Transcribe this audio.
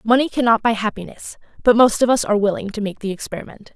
Money cannot buy happiness, but most of us are willing to make the experiment.